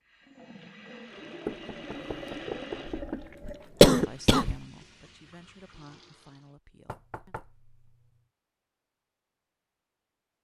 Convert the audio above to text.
The animal, but she ventured upon a final appeal.